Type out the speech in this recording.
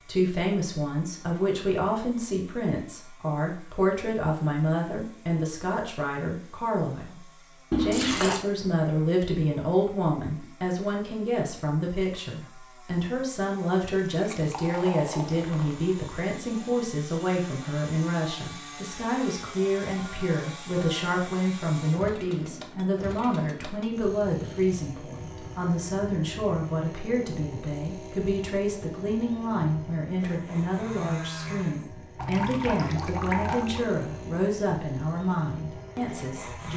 Two famous ones, of which we often see prints, are Portrait of My Mother and the Scotch writer, Carlyle. James Whistler's mother lived to be an old woman, as one can guess from the picture, and her son loved her just as dearly as he did when he beat the prancing horses away from her in Russia. The sky was clear and pure, with a sharp wind from the northeast, and the thermometer 20 below the freezing point. On the southern shore of what appeared to be the bay could be traced the gleaming line where entered another large stream. And again the Gwennaventura rose up in our mind. Francis